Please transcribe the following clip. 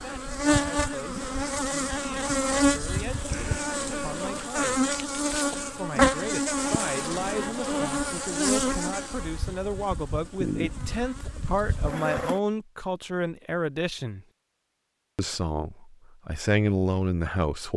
Produce another Wogglebug with a 10th part of my own culture and erudition. This song, I sang it alone in the house.